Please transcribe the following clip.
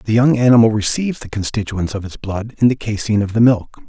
The young animal receives the constituents of its blood in the casein of the milk,